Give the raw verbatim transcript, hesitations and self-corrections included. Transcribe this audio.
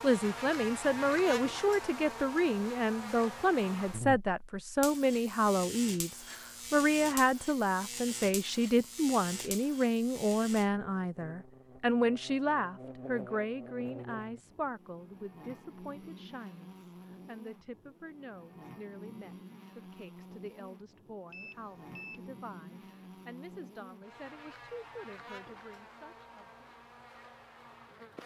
Lizzie Fleming said Maria was sure to get the ring, and though Fleming had said that for so many Hallow Eves, Maria had to laugh and say she didn't want any ring or man either. And when she laughed, her gray-green eyes sparkled with disappointed shyness, and the tip of her nose nearly met the cakes to the eldest boy, Alvin, to divide, and Missus Donnelly said it was too good of her to bring such a